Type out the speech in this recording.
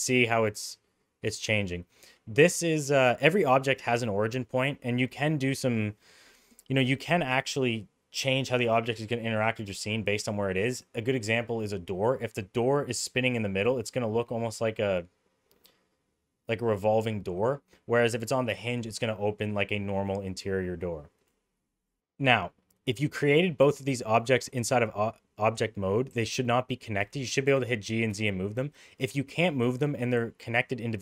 see how it's changing. This is every object has an origin point, and you can do some, you can actually change how the object is going to interact with your scene based on where it is. A good example is a door. If the door is spinning in the middle, it's going to look almost like a revolving door, whereas if it's on the hinge, it's going to open like a normal interior door. Now, if you created both of these objects inside of object mode, they should not be connected. You should be able to hit G and Z and move them. If you can't move them and they're connected individually,